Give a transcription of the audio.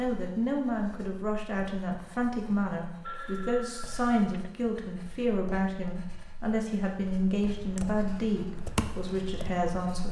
That no man could have rushed out in that frantic manner, with those signs of guilt and fear about him, unless he had been engaged in a bad deed, was Richard Hare's answer.